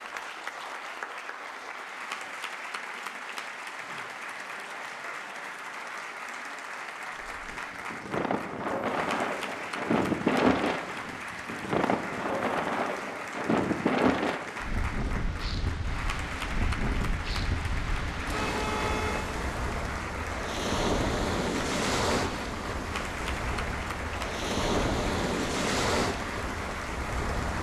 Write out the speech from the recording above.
(no speech)